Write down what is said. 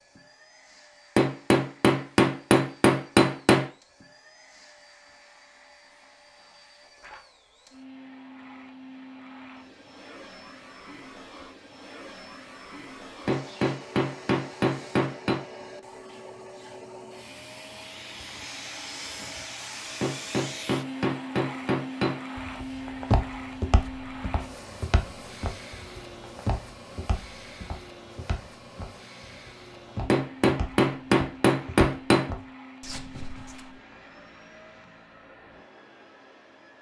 (no speech)